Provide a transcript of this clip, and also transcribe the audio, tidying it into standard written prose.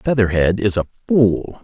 Featherhead is a fool.